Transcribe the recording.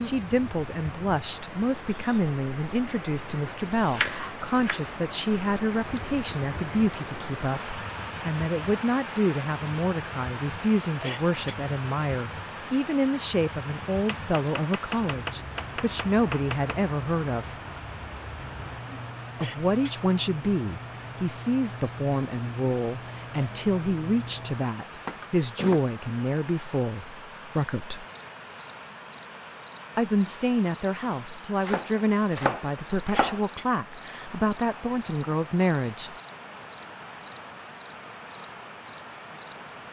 She dimpled and blushed most becomingly when introduced to Mr. Bell, conscious that she had her reputation as a beauty to keep up, and that it would not do to have a Mordecai refusing to worship and admire, even in the shape of an old fellow of a college, which nobody had ever heard of. Of what each one should be, he sees the form and rule, and till he reach to that, his joy can ne'er be full. Ruckert. I've been staying at their house till I was driven out of it by the perpetual clack about that Thornton girl's marriage.